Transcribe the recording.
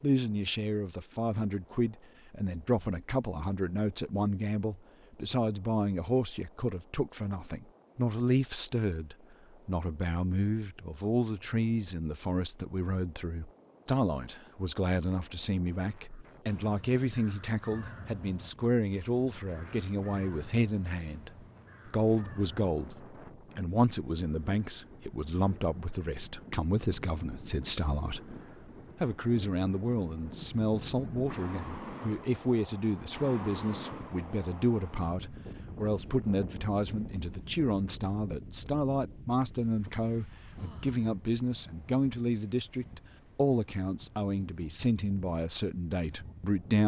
losing your share of the 500 quid and then dropping a couple of hundred notes at one gamble, besides buying a horse you could have took for nothing. Not a leaf stirred, not a bough moved of all the trees in the forest that we rode through. Starlight was glad enough to see me back, and like everything he tackled, had been squaring it all for our getting away with head and hand. Gold was gold, and once it was in the banks, it was lumped up with the rest. "Come with us, Governor," said Starlight. "Have a cruise around the world and smell salt water again. If we're to do the swell business, we'd better do it apart, or else put an advertisement into the Turon Star that Starlight, Marston & Co. are giving up business and going to leave the district, all accounts owing to be sent in by a certain date. Route down